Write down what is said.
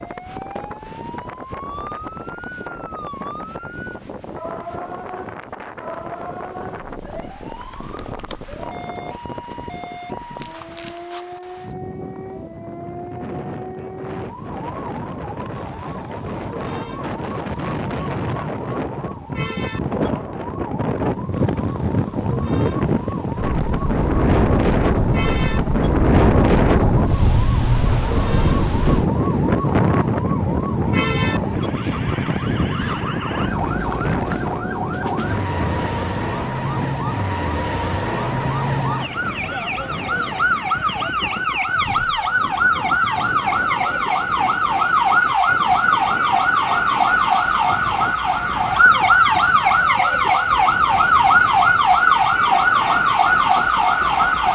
(no speech)